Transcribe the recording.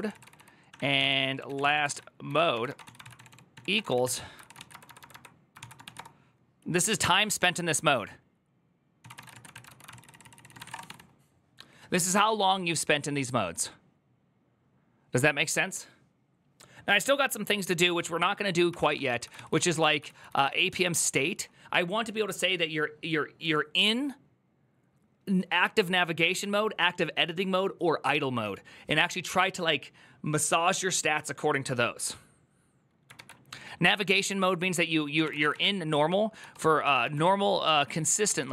and last mode equals, this is time spent in this mode. This is how long you've spent in these modes. Does that make sense? Now, I still got some things to do, which we're not going to do quite yet, which is like APM state. I want to be able to say that you're in active navigation mode, active editing mode, or idle mode, and actually try to like massage your stats according to those. Navigation mode means that you're in normal for normal consistently.